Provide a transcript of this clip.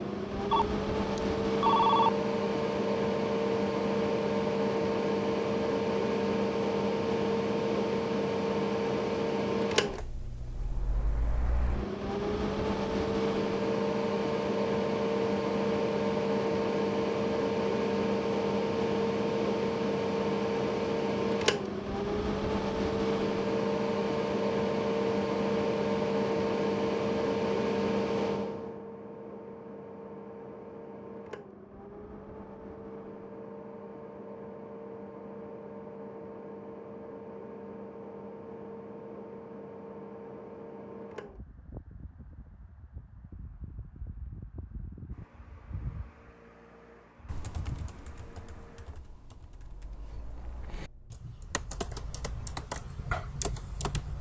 (no speech)